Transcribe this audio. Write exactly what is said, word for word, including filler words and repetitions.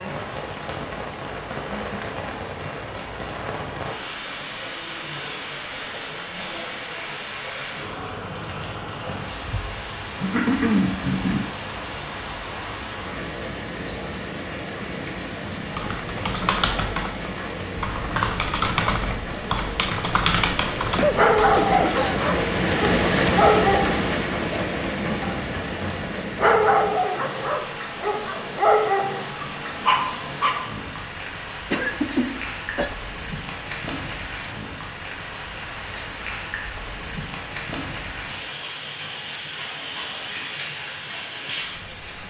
(no speech)